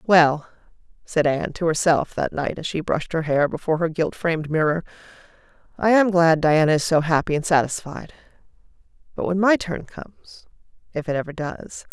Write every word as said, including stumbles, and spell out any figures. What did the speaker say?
"Well," said Anne to herself that night as she brushed her hair before her gilt-framed mirror, "I am glad Diana is so happy and satisfied. But when my turn comes, if it ever does,